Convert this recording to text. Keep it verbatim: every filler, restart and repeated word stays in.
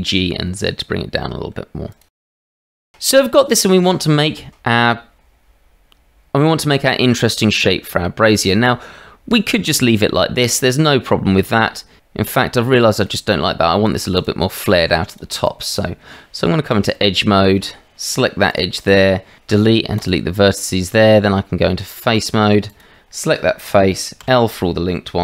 G and Z to bring it down a little bit more. So we've got this, and we want to make our and we want to make our interesting shape for our brazier. Now, we could just leave it like this. There's no problem with that. In fact, I've realised I just don't like that. I want this a little bit more flared out at the top. So, so I'm going to come into edge mode, select that edge there, delete and delete the vertices there. Then I can go into face mode, select that face, L for all the linked ones.